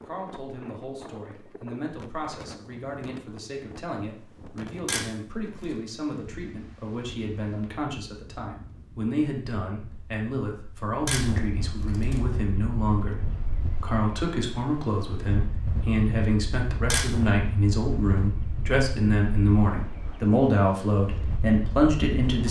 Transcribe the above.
Carl told him the whole story, and the mental process of regarding it for the sake of telling it revealed to him pretty clearly some of the treatment of which he had been unconscious at the time. When they had done, and Lilith, for all his entreaties, would remain with him no longer, Carl took his former clothes with him, and having spent the rest of the night in his old room, dressed in them in the morning. The Moldau flowed, and plunged it into the